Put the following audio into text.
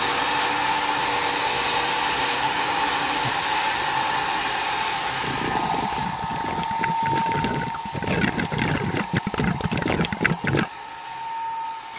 (no speech)